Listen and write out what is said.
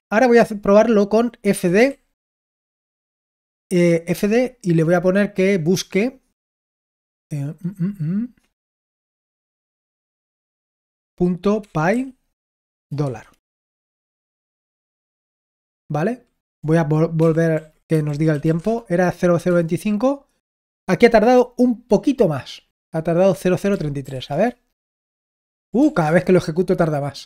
Ahora voy a probarlo con fd y le voy a poner que busque .py $. ¿Vale? Voy a volver que nos diga el tiempo. Era 0025. Aquí ha tardado un poquito más. Ha tardado 0033. A ver. Cada vez que lo ejecuto tarda más.